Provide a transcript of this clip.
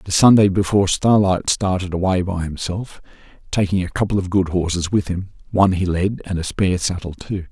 The Sunday before, Starlight started away by himself, taking a couple of good horses with him. One he led and a spare saddle too.